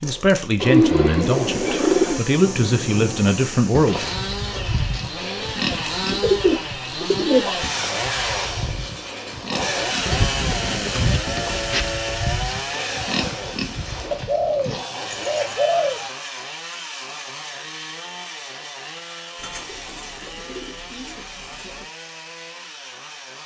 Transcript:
He was perfectly gentle and indulgent, but he looked as if he lived in a different world.